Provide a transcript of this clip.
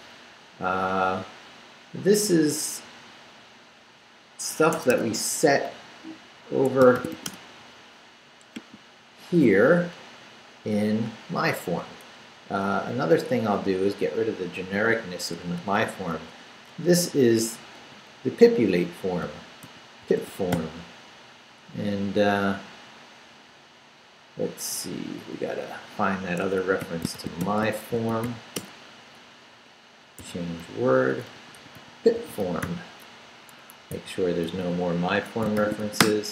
This is stuff that we set over here in MyForm. Another thing I'll do is get rid of the genericness of MyForm. This is the pipulate form, pip form. And let's see, we gotta find that other reference to MyForm. Change word, pip form. Make sure there's no more MyForm references.